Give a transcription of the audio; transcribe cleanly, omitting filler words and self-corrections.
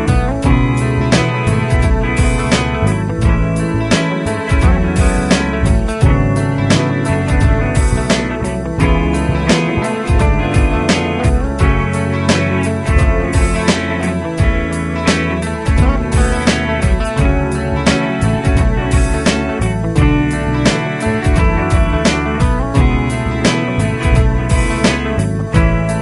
(no speech)